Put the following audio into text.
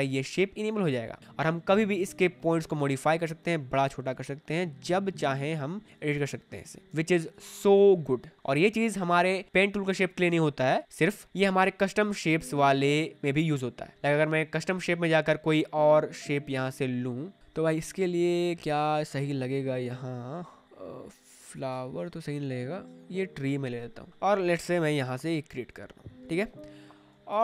ये shape enable हो जाएगा और हम कभी भी इसके पॉइंट्स को मॉडिफाई कर सकते हैं, बड़ा छोटा कर सकते हैं, जब चाहे हम एडिट कर सकते हैं इसे, विच इज सो गुड। और ये चीज हमारे पेन टूल का शेप के लिए नहीं होता है, सिर्फ ये हमारे कस्टम शेप्स वाले में भी यूज होता है। अगर मैं कस्टम शेप में जाकर कोई और शेप यहाँ से लूँ तो भाई इसके लिए क्या सही लगेगा, यहाँ फ्लावर तो सही नहीं लगेगा, ये ट्री में ले लेता हूँ और लेट्स से मैं यहाँ से क्रिएट कर रहा हूँ, ठीक है।